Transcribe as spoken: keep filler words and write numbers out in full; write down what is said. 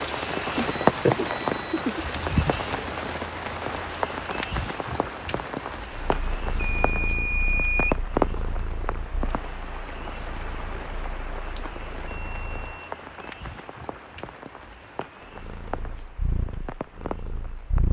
(no speech)